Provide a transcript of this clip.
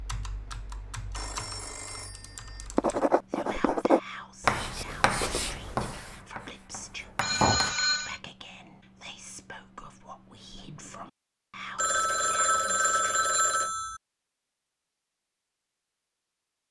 Throughout the house, down the street, from lips to ears, back again, they spoke of what we hid from the house down the street.